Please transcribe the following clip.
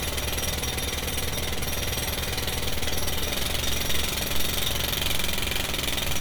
(no speech)